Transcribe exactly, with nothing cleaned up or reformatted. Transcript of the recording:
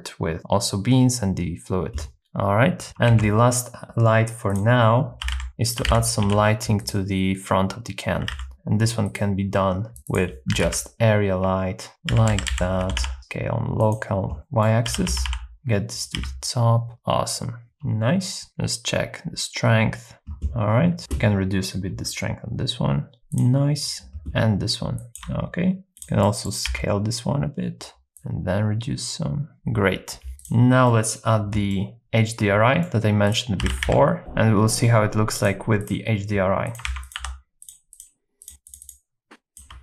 with also beans and the fluid. All right, and the last light for now is to add some lighting to the front of the can. And this one can be done with just area light like that. Okay, on local y-axis, get this to the top. Awesome, nice. Let's check the strength. All right, you can reduce a bit the strength on this one. Nice, and this one. Okay, you can also scale this one a bit and then reduce some. Great. Now let's add the H D R I that I mentioned before, and we'll see how it looks like with the H D R I.